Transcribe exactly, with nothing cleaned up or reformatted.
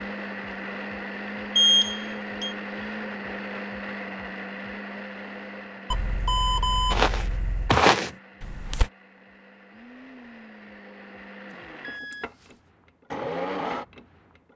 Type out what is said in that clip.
(no speech)